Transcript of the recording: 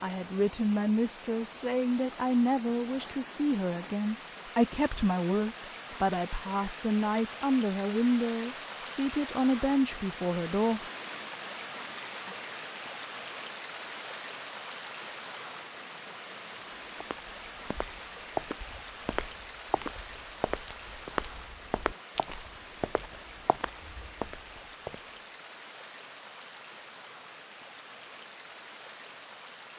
I had written my mistress saying that I never wished to see her again. I kept my word, but I passed the night under her window, seated on a bench before her door.